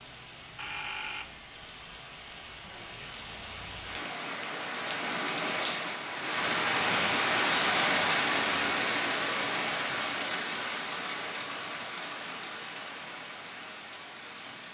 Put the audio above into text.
(no speech)